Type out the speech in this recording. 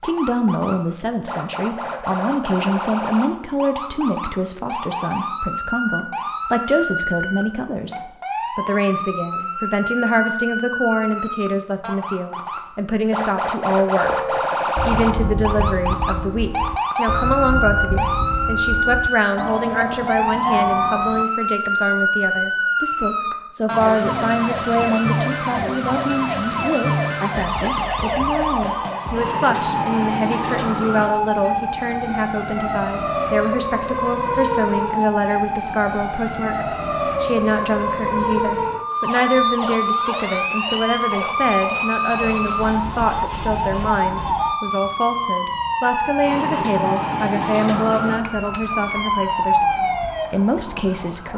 King Domnall in the 7th century on one occasion sent a many-colored tunic to his foster son, Prince Congal, like Joseph's coat of many colors. But the rains began, preventing the harvesting of the corn and potatoes left in the fields, and putting a stop to all work, even to the delivery of the wheat. "Now come along, both of you." And she swept round, holding Archer by one hand and fumbling for Jacob's arm with the other. This book, so far as it finds its way among the two classes above mentioned, will, I fancy, open your eyes. He was flushed, and when the heavy curtain blew out a little, he turned and half opened his eyes. There were her spectacles, her sewing, and a letter with the Scarborough postmark. She had not drawn the curtains either, but neither of them dared to speak of it, and so whatever they said, not uttering the one thought that filled their minds, was all falsehood. Laska lay under the table. Agafea Mikhailovna settled herself in her place with her stocking. In most cases,